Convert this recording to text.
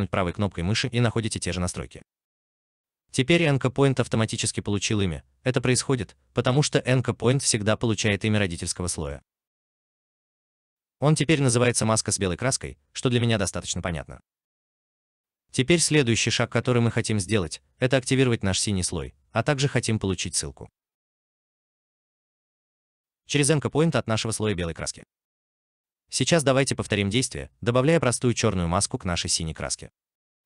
правой кнопкой мыши и находите те же настройки. Теперь NCPoint автоматически получил имя. Это происходит, потому что NCPoint всегда получает имя родительского слоя. Он теперь называется маска с белой краской, что для меня достаточно понятно. Теперь следующий шаг, который мы хотим сделать, это активировать наш синий слой, а также хотим получить ссылку через NCPoint от нашего слоя белой краски. Сейчас давайте повторим действие, добавляя простую черную маску к нашей синей краске.